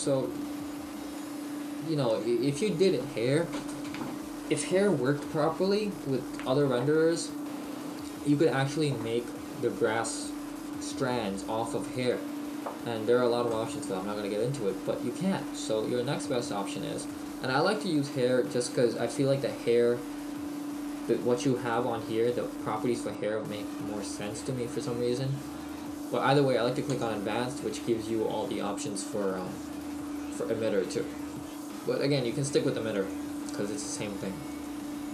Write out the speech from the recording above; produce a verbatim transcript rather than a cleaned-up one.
So, you know, if you did hair, if hair worked properly with other renderers, you could actually make the grass strands off of hair. And there are a lot of options that I'm not going to get into it, but you can't. So your next best option is, and I like to use hair just because I feel like the hair, the, what you have on here, the properties for hair make more sense to me for some reason. But either way, I like to click on advanced, which gives you all the options for, um, for emitter too. But again, you can stick with emitter because it's the same thing.